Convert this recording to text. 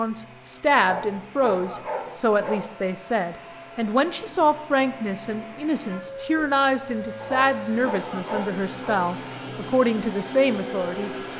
stabbed and froze, so at least they said. And when she saw frankness and innocence tyrannized into sad nervousness under her spell, according to the same authority,